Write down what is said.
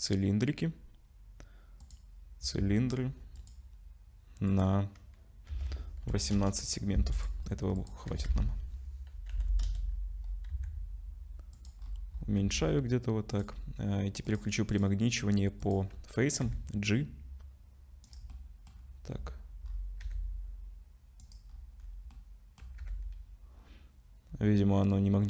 цилиндрики, цилиндры на 18 сегментов. Этого хватит нам. Уменьшаю где-то вот так. И теперь включу примагничивание по фейсам. G. Так. Видимо, оно не магничит.